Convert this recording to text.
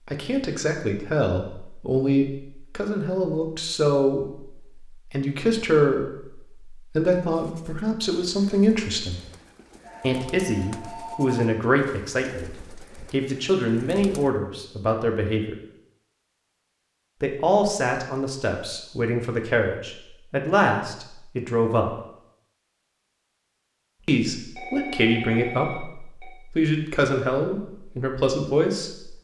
I can't exactly tell, only Cousin Helen looked so... And you kissed her, and I thought perhaps it was something interesting. Aunt Izzy, who was in a great excitement, gave the children many orders about their behavior. They all sat on the steps waiting for the carriage. At last, it drove up. "Please, let Katie bring it up," pleaded Cousin Helen in her pleasant voice.